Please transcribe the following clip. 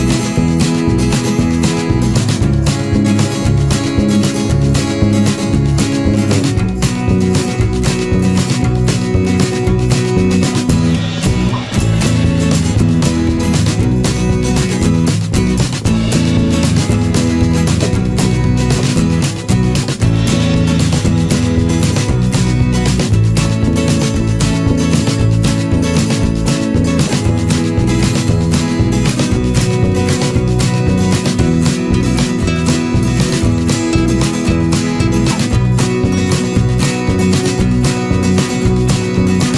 (no speech)